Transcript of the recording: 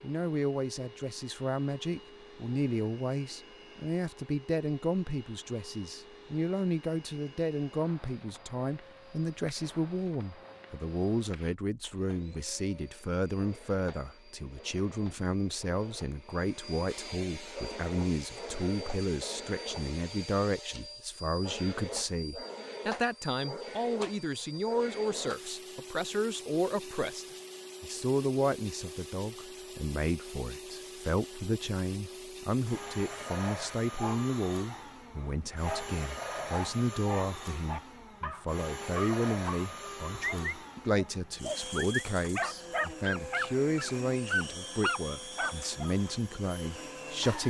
You know we always had dresses for our magic, or nearly always, and they have to be dead and gone people's dresses, and you'll only go to the dead and gone people's time when the dresses were worn. But the walls of Edred's room receded further and further, till the children found themselves in a great white hall with avenues of tall pillars stretching in every direction as far as you could see. At that time, all were either signors or serfs, oppressors or oppressed. He saw the whiteness of the dog and made for it, felt for the chain, unhooked it from the staple in the wall, and went out again, closing the door after him, and followed very willingly by True. Later, to explore the caves, he found a curious arrangement of brickwork and cement and clay, shutting